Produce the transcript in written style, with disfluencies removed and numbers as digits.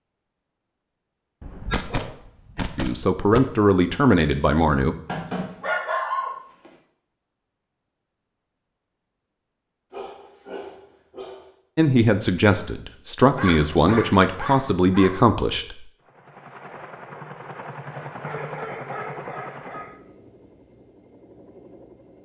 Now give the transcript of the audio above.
So peremptorily terminated by Marnu. And he had suggested struck me as one which might possibly be accomplished.